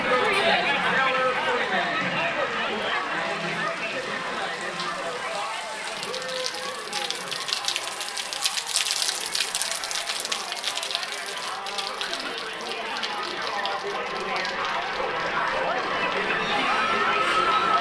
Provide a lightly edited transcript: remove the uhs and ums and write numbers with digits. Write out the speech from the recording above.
(no speech)